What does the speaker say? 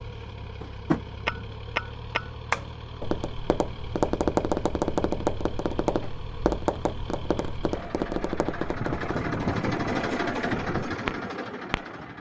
(no speech)